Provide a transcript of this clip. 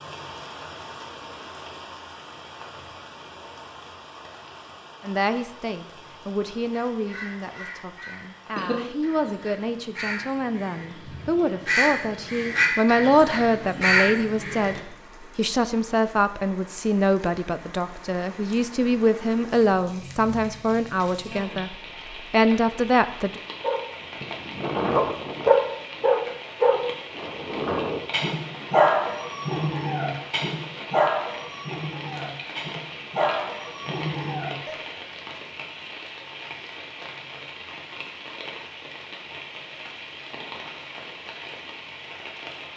And there he stayed, and would hear no reason that was talked to him. Ah, he was a good-natured gentleman then. Who would have thought that he... When my lord heard that my lady was dead, he shut himself up and would see nobody but the doctor, who used to be with him alone, sometimes for an hour together. And after that